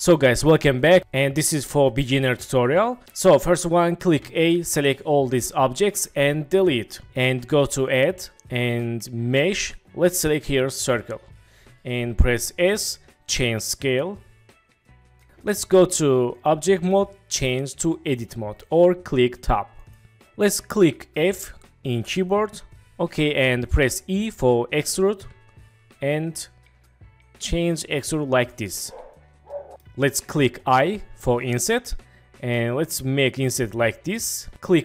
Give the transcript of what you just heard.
So guys, welcome back, and this is for beginner tutorial. So first one, click A, select all these objects and delete, and go to add and mesh. Let's select here circle and press S, change scale. Let's go to object mode, change to edit mode, or click tab. Let's click F in keyboard, okay, and press E for extrude and change extrude like this. Let's click I for inset and let's make inset like this. Click